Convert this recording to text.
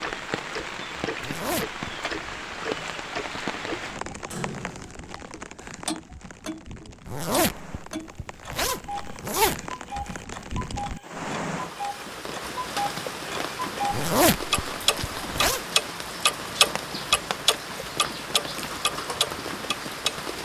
(no speech)